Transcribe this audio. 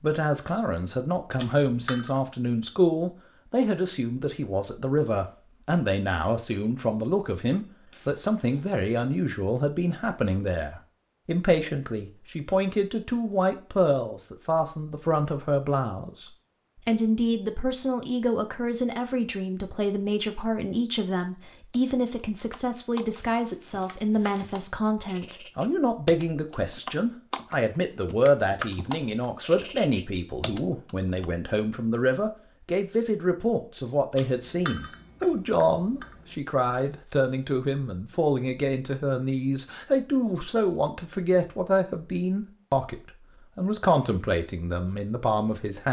but as Clarence had not come home since afternoon school, they had assumed that he was at the river, and they now assumed from the look of him that something very unusual had been happening there. Impatiently she pointed to 2 white pearls that fastened the front of her blouse. And indeed the personal ego occurs in every dream to play the major part in each of them, even if it can successfully disguise itself in the manifest content. Are you not begging the question? I admit there were that evening in Oxford many people who, when they went home from the river, gave vivid reports of what they had seen. "Oh, John," she cried, turning to him and falling again to her knees, "I do so want to forget what I have been." Pocket, and was contemplating them in the palm of his hand.